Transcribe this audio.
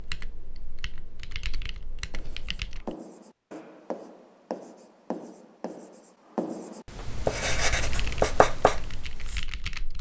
(no speech)